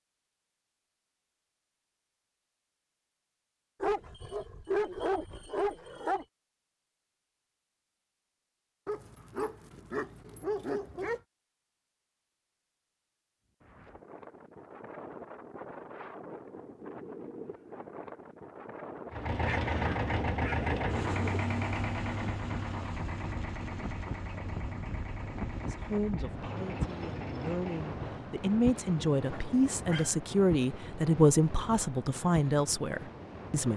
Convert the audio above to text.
Homes of piety and learning, the inmates enjoyed a peace and a security that it was impossible to find elsewhere.